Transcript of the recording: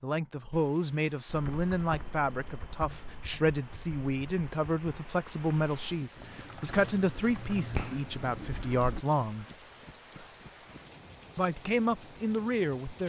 The length of hose, made of some linen-like fabric of tough, shredded seaweed and covered with a flexible metal sheath, was cut into 3 pieces, each about 50 yards long. If I came up in the rear with their